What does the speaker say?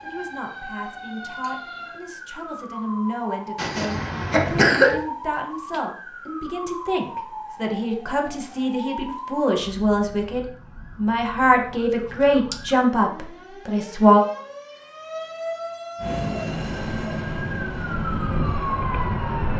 It was not Pat's being taught, and his troubles had done him no end of good. It made him feel about himself, and begin to think, so that he had come to see that he had been foolish as well as wicked. My heart gave a great jump up, but I swallowed.